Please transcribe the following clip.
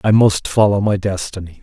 I must follow my destiny.